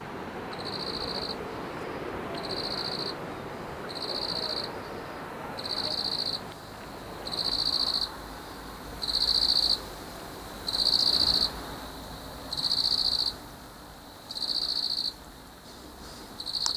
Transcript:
(no speech)